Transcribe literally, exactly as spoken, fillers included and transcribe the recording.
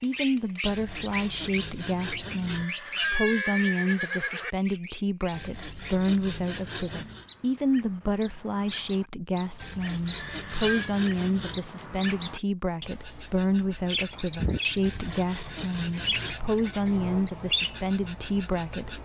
Even the butterfly-shaped gas flames posed on the ends of the suspended T-bracket burned without a quiver. Even the butterfly-shaped gas flames posed on the ends of the suspended T-bracket burned without a quiver. Shaped gas flames posed on the ends of the suspended T-bracket